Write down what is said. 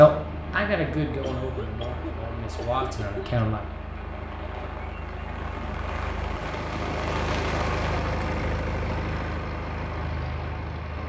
So, I got a good going over to Miss Watson on account of my...